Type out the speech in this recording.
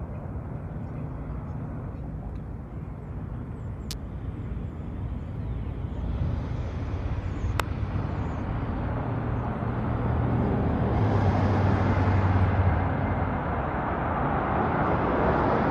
(no speech)